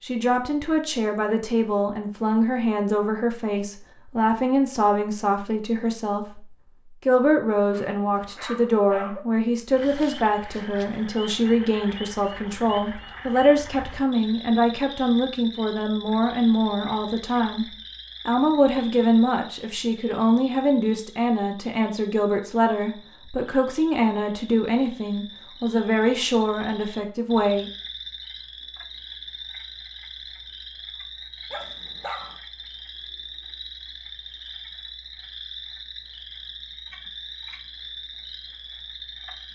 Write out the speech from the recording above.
She dropped into a chair by the table and flung her hands over her face, laughing and sobbing softly to herself. Gilbert rose and walked to the door, where he stood with his back to her until she regained her self-control. The letters kept coming, and I kept on looking for them more and more all the time. Alma would have given much if she could only have induced Anna to answer Gilbert's letter, but coaxing Anna to do anything was a very sure and effective way.